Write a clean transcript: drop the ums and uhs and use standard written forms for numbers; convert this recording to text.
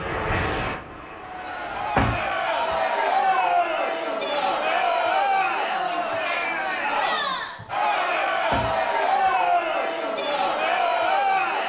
(no speech)